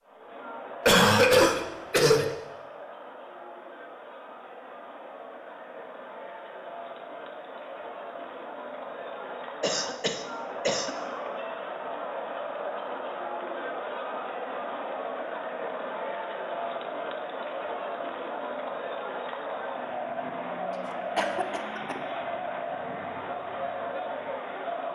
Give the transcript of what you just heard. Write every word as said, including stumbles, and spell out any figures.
(no speech)